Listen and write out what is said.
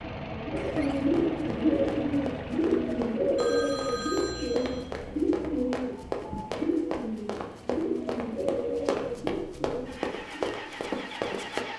(no speech)